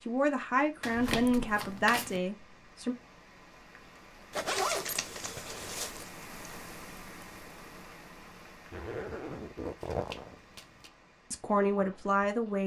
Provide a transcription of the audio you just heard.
She wore the high-crowned linen cap of that day. Corny would apply the way